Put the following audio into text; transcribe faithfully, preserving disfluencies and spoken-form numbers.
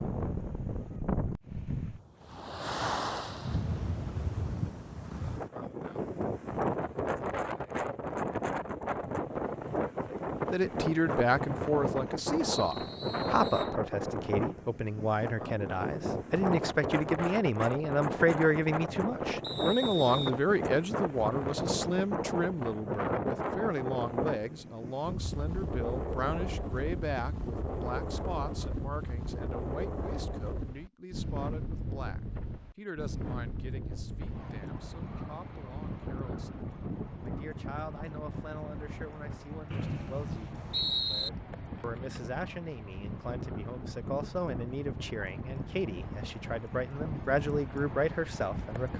Then it teetered back and forth like a seesaw. "Papa," protested Katy, opening wide her candid eyes, "I didn't expect you to give me any money, and I'm afraid you are giving me too much." Running along the very edge of the water was a slim, trim little bird with fairly long legs, a long, slender bill, brownish gray back with black spots and markings, and a white waistcoat neatly spotted with black. Peter doesn't mind getting his feet damp, so he hopped along carelessly. "My dear child, I know a flannel undershirt when I see one just as well as you do," she declared. For Missus Ashe and Amy inclined to be homesick also and in need of cheering, and Katy, as she tried to brighten them, gradually grew bright herself and recovered